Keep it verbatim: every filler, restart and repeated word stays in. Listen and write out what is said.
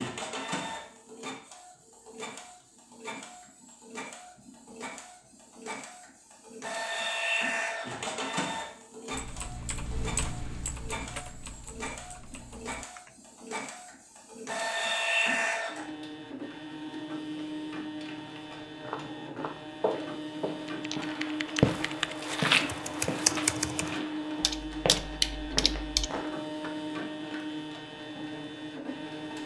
(no speech)